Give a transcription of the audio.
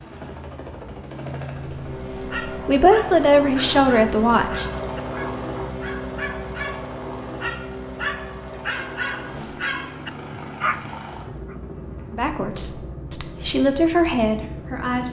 We both looked over his shoulder at the watch. Backwards. She lifted her head, her eyes